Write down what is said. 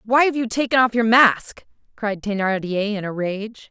Why have you taken off your mask?" cried Thénardier in a rage.